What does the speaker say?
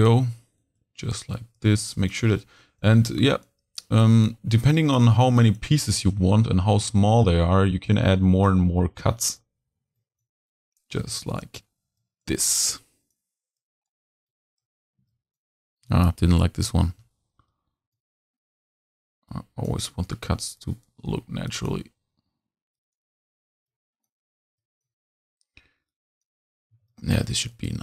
go just like this. Make sure that, and yeah, depending on how many pieces you want and how small they are, you can add more and more cuts. Just like this. Ah, didn't like this one. I always want the cuts to look naturally. Yeah, this should be